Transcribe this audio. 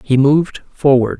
He moved forward.